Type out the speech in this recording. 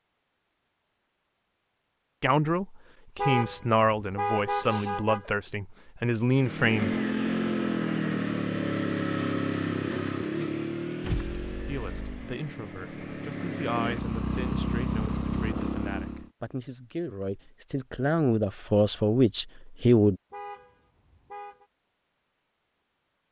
"Scoundrel!" Kane snarled in a voice suddenly bloodthirsty, and his lean frame the idealist, the introvert, just as the eyes and the thin, straight nose betrayed the fanatic. But Mrs. Gilroy still clung with a force for which he would